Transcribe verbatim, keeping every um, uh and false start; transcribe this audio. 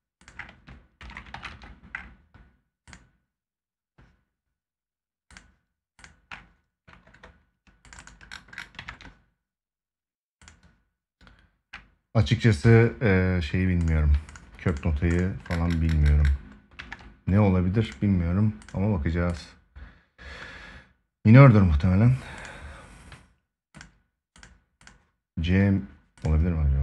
Açıkçası e, şeyi bilmiyorum. Kök notayı falan bilmiyorum. Ne olabilir bilmiyorum ama bakacağız. Minördür muhtemelen. C olabilir mi acaba?